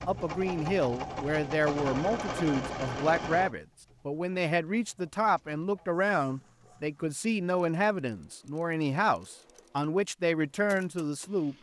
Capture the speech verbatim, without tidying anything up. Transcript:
up a green hill where there were multitudes of black rabbits. But when they had reached the top and looked around, they could see no inhabitants, nor any house. On which they returned to the sloop